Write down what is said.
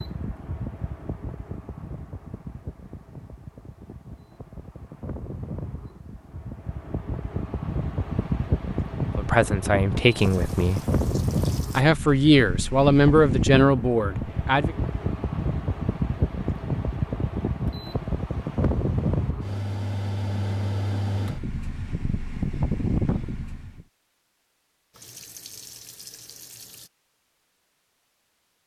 The presents I am taking with me. I have for years, while a member of the General Board,